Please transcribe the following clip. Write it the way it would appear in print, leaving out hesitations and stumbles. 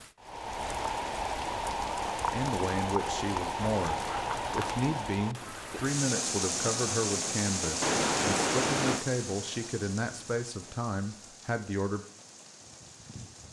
and the way in which she was moored. If need be, 3 minutes would have covered her with canvas, and slipping the cable, she could in that space of time have the order